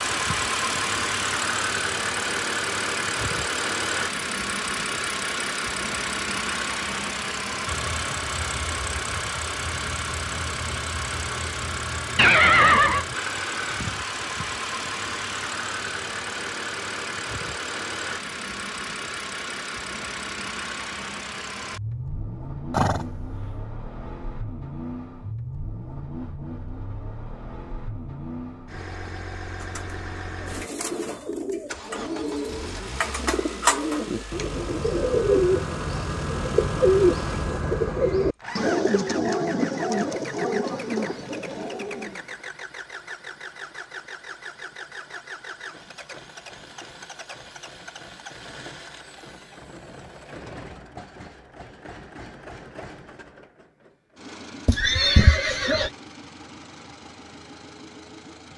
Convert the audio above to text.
(no speech)